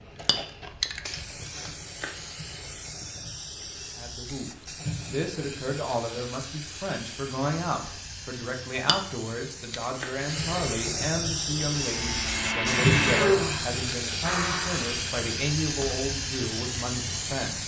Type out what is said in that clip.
This, it occurred to Oliver, must be French for going out, for directly afterwards the Dodger and Charlie and the two young ladies went away together, having been highly furnished by the amiable old Jew with money to spend.